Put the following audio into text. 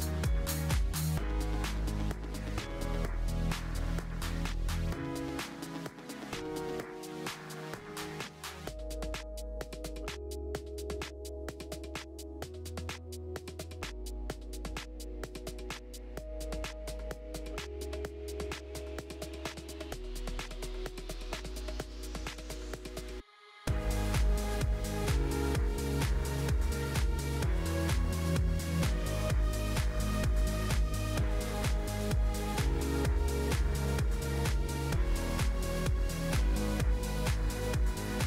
(no speech)